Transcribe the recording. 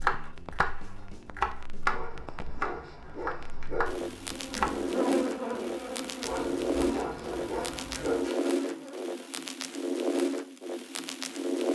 (no speech)